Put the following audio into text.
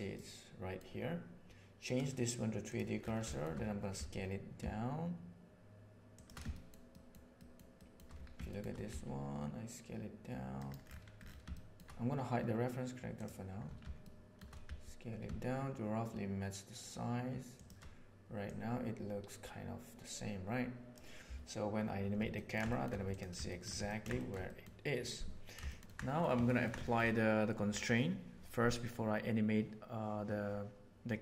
it's right here. Change this one to 3D cursor, then I'm going to scale it down. If you look at this one, I scale it down. I'm going to hide the reference character for now. Scale it down to roughly match the size. Right now it looks kind of the same, right? So when I animate the camera, then we can see exactly where it is. Now I'm going to apply the constraint first before I animate the